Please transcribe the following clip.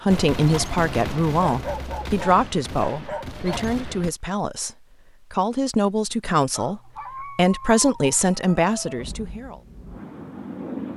hunting in his park at Rouen, he dropped his bow, returned to his palace, called his nobles to council, and presently sent ambassadors to herald.